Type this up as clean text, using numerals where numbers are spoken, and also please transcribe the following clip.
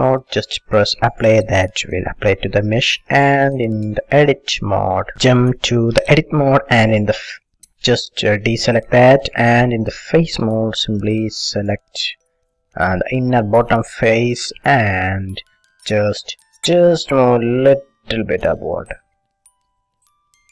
mode, just press apply. That will apply to the mesh. And in the edit mode, jump to the edit mode, and in the just deselect that, and in the face mode simply select the inner bottom face and just a little bit upward.